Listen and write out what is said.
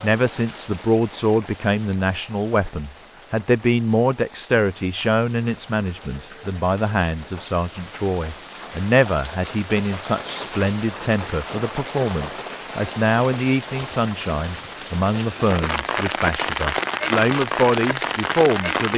Never since the broadsword became the national weapon had there been more dexterity shown in its management than by the hands of Sergeant Troy, and never had he been in such splendid temper for the performance as now in the evening sunshine among the ferns with Bathsheba. Flame of body reformed to the